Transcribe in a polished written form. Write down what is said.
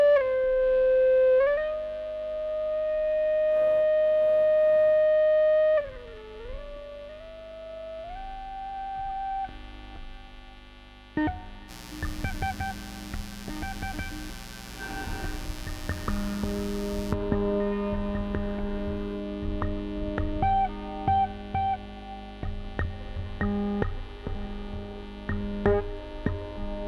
(no speech)